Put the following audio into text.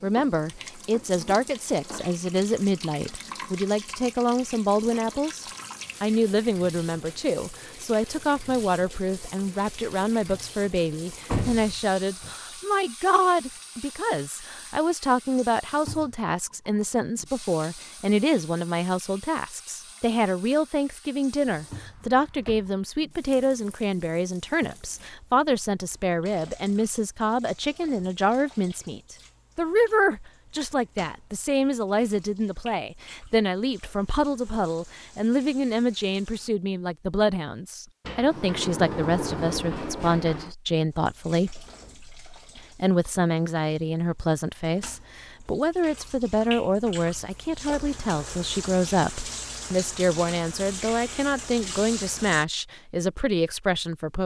Remember, it's as dark at 6 as it is at midnight. Would you like to take along some Baldwin apples? I knew Living would remember too, so I took off my waterproof and wrapped it round my books for a baby, and I shouted, "My God!" because I was talking about household tasks in the sentence before, and it is one of my household tasks. They had a real Thanksgiving dinner. The doctor gave them sweet potatoes and cranberries and turnips. Father sent a spare rib, and Mrs. Cobb a chicken and a jar of mincemeat. The river! Just like that, the same as Eliza did in the play. Then I leaped from puddle to puddle, and Living and Emma Jane pursued me like the bloodhounds. I don't think she's like the rest of us, responded Jane thoughtfully, and with some anxiety in her pleasant face. But whether it's for the better or the worse, I can't hardly tell till she grows up. Miss Dearborn answered, though I cannot think going to smash is a pretty expression for poetry.